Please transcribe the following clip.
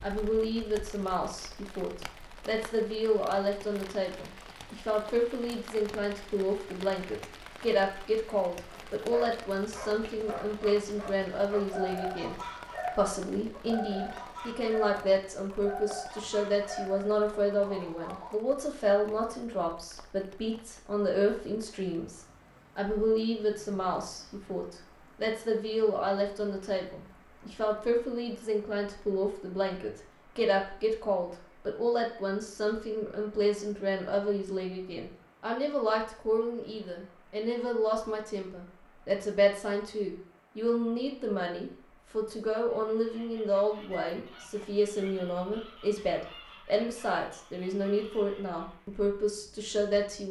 I believe it's a mouse, he thought. That's the veal I left on the table. He felt perfectly disinclined to pull off the blanket. Get up, get cold. But all at once something unpleasant ran over his leg again. Possibly, indeed, he came like that on purpose to show that he was not afraid of anyone. The water fell not in drops, but beat on the earth in streams. I believe it's a mouse, he thought. That's the veal I left on the table. He felt perfectly disinclined to pull off the blanket. Get up, get cold. But all at once something unpleasant ran over his leg again. I never liked quarreling either, and never lost my temper. That's a bad sign too. You will need the money, for to go on living in the old way, Sofia Semyonovna, is bad. And besides, there is no need for it now, on purpose to show that he